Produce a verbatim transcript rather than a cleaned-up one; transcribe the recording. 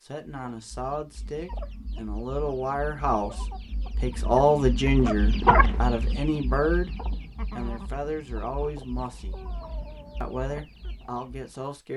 Sitting on a solid stick in a little wire house takes all the ginger out of any bird, and their feathers are always mussy. That weather, I'll get so scared